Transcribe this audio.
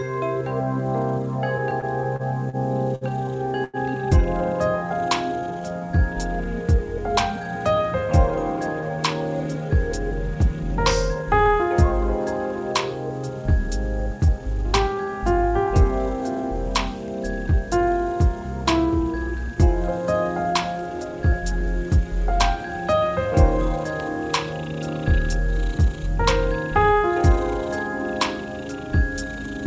(no speech)